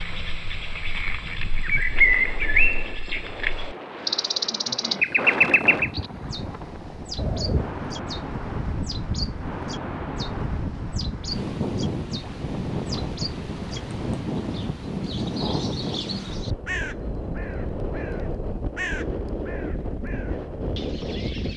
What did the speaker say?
(no speech)